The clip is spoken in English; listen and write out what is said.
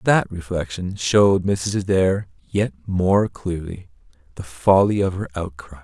That reflection showed Mrs. Adair yet more clearly the folly of her outcry.